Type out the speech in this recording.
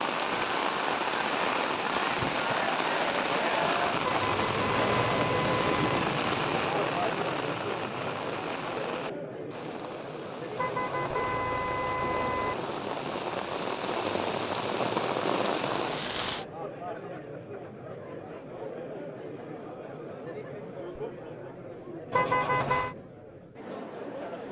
(no speech)